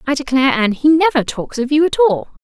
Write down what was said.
I declare, Anne, he never talks of you at all.